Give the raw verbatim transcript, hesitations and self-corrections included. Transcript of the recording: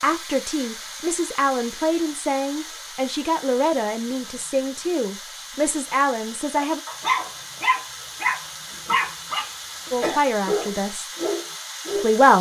After tea, Missus Allen played and sang, and she got Loretta and me to sing too. Missus Allen says I have will fire after this. We well.